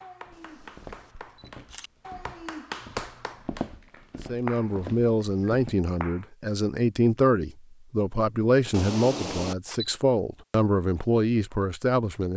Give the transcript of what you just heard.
Same number of mills in 1900 as in 1830, though population had multiplied sixfold. The number of employees per establishment